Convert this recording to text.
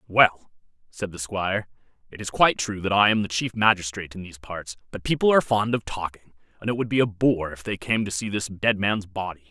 "Well," said the squire, "it is quite true that I am the chief magistrate in these parts, but people are fond of talking, and it would be a bore if they came to see this dead man's body.